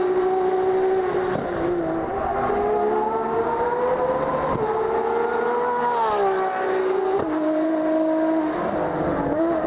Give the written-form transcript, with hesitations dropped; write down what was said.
(no speech)